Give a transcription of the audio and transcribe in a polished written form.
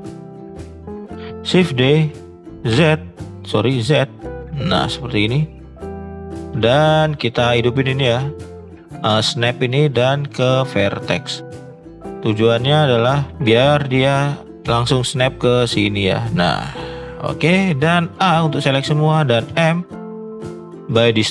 Shift D, Z. Nah seperti ini. Dan kita hidupin ini ya, snap ini dan ke vertex. Tujuannya adalah biar dia langsung snap ke sini ya. Nah oke, dan A untuk select semua dan M by